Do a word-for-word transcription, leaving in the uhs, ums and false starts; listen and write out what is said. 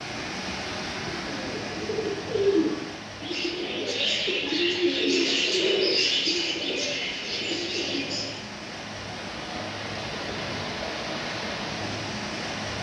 (no speech)